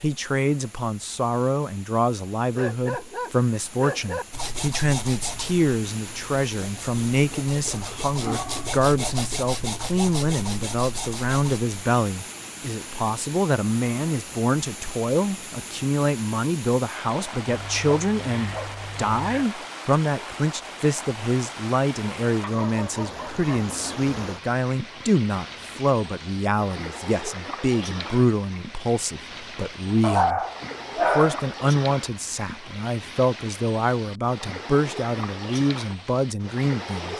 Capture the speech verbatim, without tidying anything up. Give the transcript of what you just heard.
He trades upon sorrow and draws a livelihood from misfortune. He transmutes tears into treasure, and from nakedness and hunger garbs himself in clean linen and develops the round of his belly. Is it possible that a man is born to toil, accumulate money, build a house, beget children, and die? From that clenched fist of his, light and airy romances, pretty and sweet and beguiling, do not flow, but realities, yes, big and brutal and repulsive, but real. First an unwanted sap, and I felt as though I were about to burst out into leaves and buds and green things.